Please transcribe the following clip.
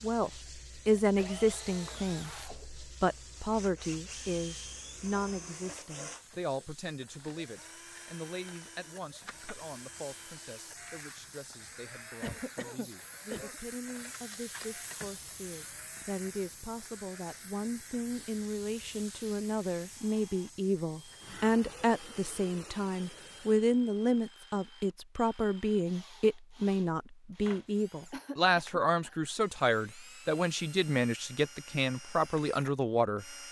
Wealth is an existing thing, but poverty is non-existent. They all pretended to believe it, and the ladies at once put on the false princess the rich dresses they had brought for Lili. The epitome of this discourse is that it is possible that one thing in relation to another may be evil, and at the same time, within the limits of its proper being, it may not be evil. At last, her arms grew so tired that when she did manage to get the can properly under the water,